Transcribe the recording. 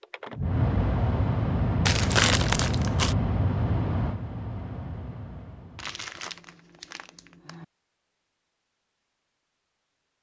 (no speech)